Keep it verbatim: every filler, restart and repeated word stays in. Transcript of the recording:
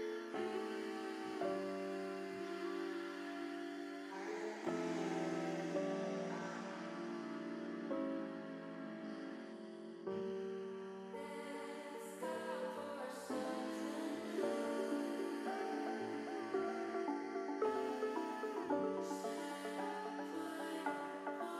(no speech)